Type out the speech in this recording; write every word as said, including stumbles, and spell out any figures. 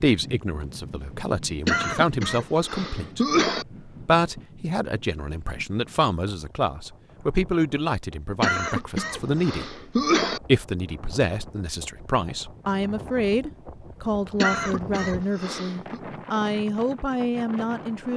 Dave's ignorance of the locality in which he found himself was complete. But he had a general impression that farmers as a class were people who delighted in providing breakfasts for the needy, if the needy possessed the necessary price. I am afraid, called Lawford rather nervously. I hope I am not intruding.